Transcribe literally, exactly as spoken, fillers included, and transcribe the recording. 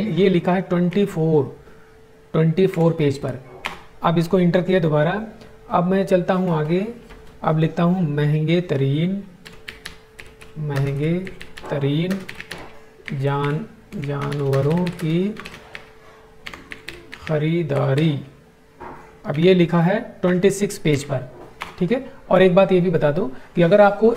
ये लिखा है twenty four twenty four page पर। अब इसको इंटर किया दोबारा। अब मैं चलता हूँ आगे, अब लिखता हूँ महंगे तरीन महंगे तरीन जान जानवरों की खरीदारी। अब ये लिखा है छब्बीस पेज पर, ठीक है। और एक बात ये भी बता दूं कि अगर आपको